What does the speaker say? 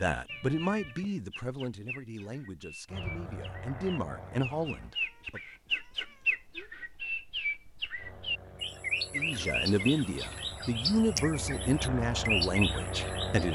that, but it might be the prevalent and everyday language of Scandinavia and Denmark and Holland, Asia and of India, the universal international language. And